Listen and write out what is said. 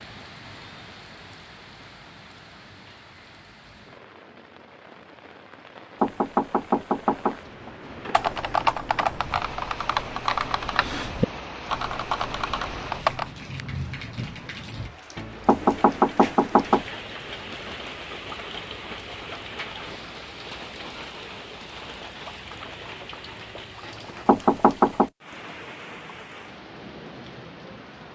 (no speech)